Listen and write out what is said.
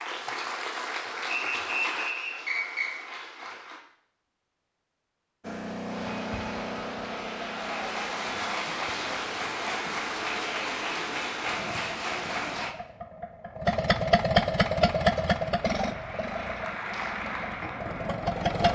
(no speech)